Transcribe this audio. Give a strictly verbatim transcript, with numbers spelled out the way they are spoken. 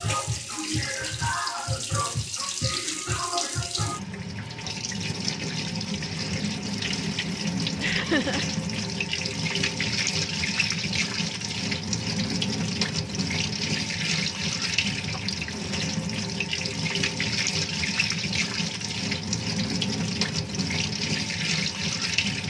(no speech)